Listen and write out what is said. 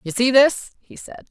"You see this?" he said.